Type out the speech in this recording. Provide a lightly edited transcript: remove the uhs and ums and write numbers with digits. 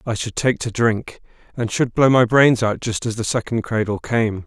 I should take to drink, and should blow my brains out just as the second cradle came.